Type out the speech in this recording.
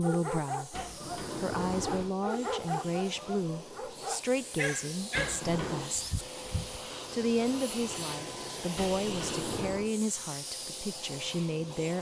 little brow. Her eyes were large and grayish-blue, straight-gazing and steadfast. To the end of his life, the boy was to carry in his heart the picture she made there